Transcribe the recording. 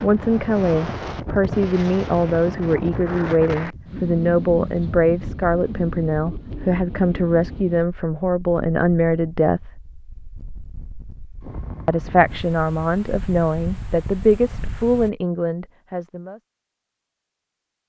Once in Calais, Percy would meet all those who were eagerly waiting for the noble and brave Scarlet Pimpernel, who had come to rescue them from horrible and unmerited death. Satisfaction, Armand, of knowing that the biggest fool in England has the most